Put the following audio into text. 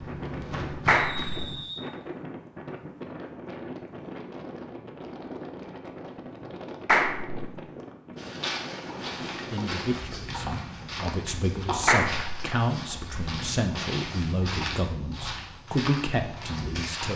Individualism, of its vigorous subject, counts between central and local governments, could be kept in these terms.